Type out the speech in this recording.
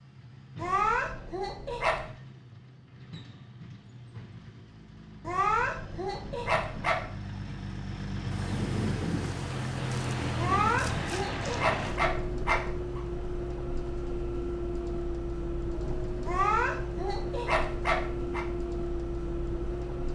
(no speech)